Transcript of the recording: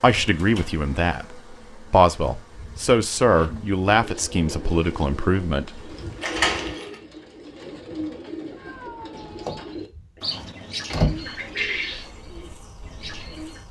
I should agree with you in that. Boswell. So, sir, you laugh at schemes of political improvement.